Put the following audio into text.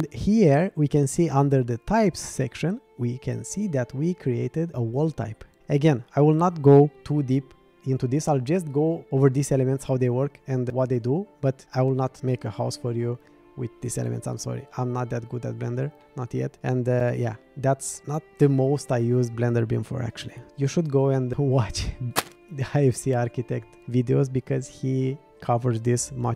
Here we can see under the types section, we can see that we created a wall type. Again, I will not go too deep into this. I'll just go over these elements, how they work and what they do, but I will not make a house for you with these elements. I'm sorry, I'm not that good at Blender, not yet. And yeah, that's not the most I use Blender BIM for actually. You should go and watch the IFC Architect videos because he covers this much